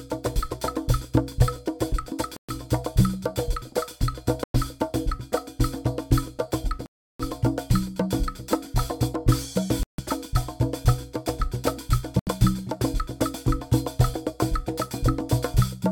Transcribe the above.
(no speech)